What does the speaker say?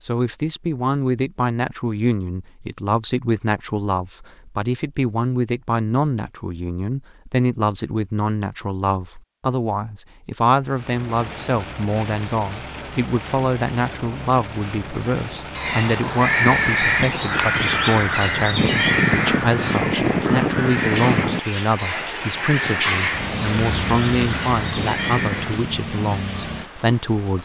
So if this be one with it by natural union, it loves it with natural love. But if it be one with it by non-natural union, then it loves it with non-natural love. Otherwise, if either of them loved self more than God, it would follow that natural love would be perverse, and that it would not be perfected but destroyed by charity, which as such naturally belongs to another, is principally and more strongly inclined to that other to which it belongs, than towards